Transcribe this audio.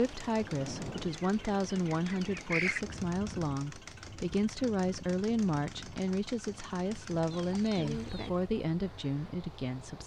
Swift Tigris, which is 1,146 miles long, begins to rise early in March and reaches its highest level in May. Before the end of June, it again subsides.